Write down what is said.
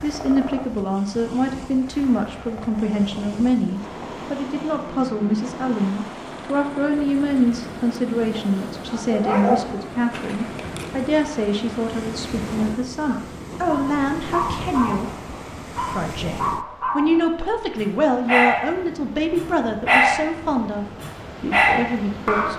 This inapplicable answer might have been too much for the comprehension of many, but it did not puzzle Mrs. Allen, for after only a moment's consideration, she said in a whisper to Catherine, "I dare say she thought I was speaking of the sun." "Oh, Lan, how can you?" cried Jane, "when you know perfectly well your own little baby brother that we're so fond of." "If ever he talks